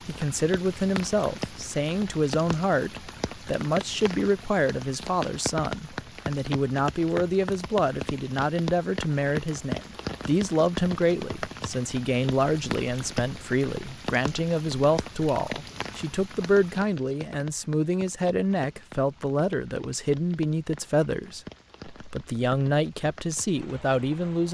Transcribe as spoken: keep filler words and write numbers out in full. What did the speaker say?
He considered within himself, saying to his own heart, that much should be required of his father's son, and that he would not be worthy of his blood if he did not endeavor to merit his name. These loved him greatly, since he gained largely and spent freely, granting of his wealth to all. She took the bird kindly, and smoothing his head and neck, felt the letter that was hidden beneath its feathers. But the young knight kept his seat without even losing